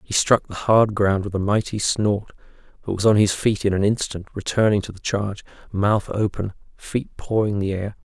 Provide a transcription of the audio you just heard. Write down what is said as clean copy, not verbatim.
He struck the hard ground with a mighty snort, but was on his feet in an instant, returning to the charge, mouth open, feet pawing the air.